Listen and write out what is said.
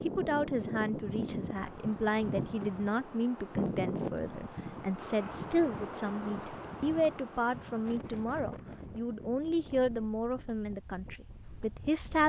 He put out his hand to reach his hat, implying that he did not mean to contend further, and said, still with some heat, "If he were to part from me to morrow, you would only hear the more of him in the country. With his talents